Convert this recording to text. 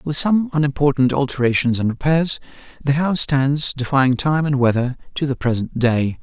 With some unimportant alterations and repairs, the house stands defying time and weather to the present day.